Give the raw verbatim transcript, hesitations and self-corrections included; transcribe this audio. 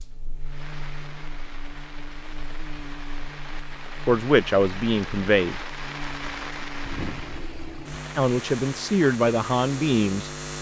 towards which I was being conveyed. The town, which had been seared by the Han beams,